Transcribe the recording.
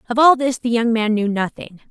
Of all this the young man knew nothing.